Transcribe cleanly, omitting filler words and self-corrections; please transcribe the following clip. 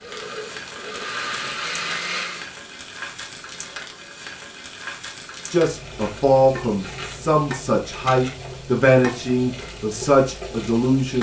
Just a fall from some such height, the vanishing of such a delusion.